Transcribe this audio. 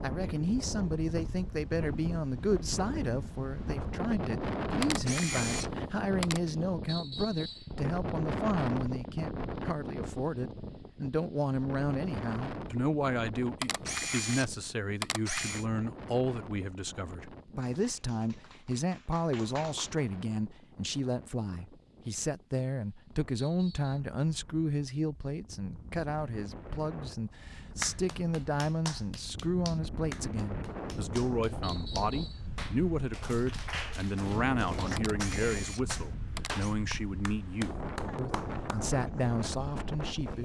I reckon he's somebody they think they better be on the good side of, for they've tried to please him by hiring his no-account brother to help on the farm when they can't hardly afford it, and don't want him around anyhow. To know why I do, it is necessary that you should learn all that we have discovered. By this time, his Aunt Polly was all straight again, and she let fly. He sat there and took his own time to unscrew his heel plates and cut out his plugs and stick in the diamonds and screw on his plates again. As Gilroy found the body, knew what had occurred, and then ran out on hearing Jerry's whistle, knowing she would meet you. And sat down soft and sheepish